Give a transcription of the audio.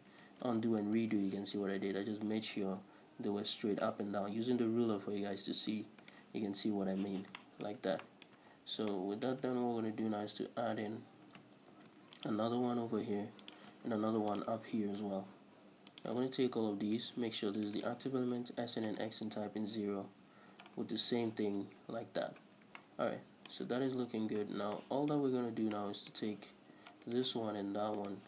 undo and redo, you can see what I did. I just made sure they were straight up and down, using the ruler for you guys to see. You can see what I mean, like that. So with that done, what we're going to do now is to add in another one over here and another one up here as well. I'm going to take all of these, make sure this is the active element, SN and X, and type in 0 with the same thing like that. Alright, so that is looking good. Now all that we're going to do now is to take this one and that one